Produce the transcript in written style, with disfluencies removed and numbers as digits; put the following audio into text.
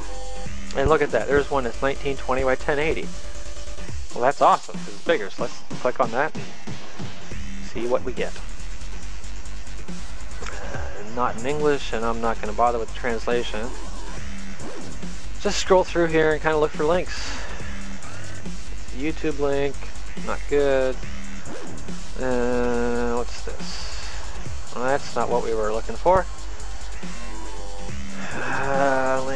And look at that, there's one that's 1920 by 1080. Well, that's awesome, because it's bigger, so let's click on that and see what we get. Not in English, and I'm not going to bother with the translation. Just scroll through here and kind of look for links. YouTube link, not good. What's this? Well, that's not what we were looking for.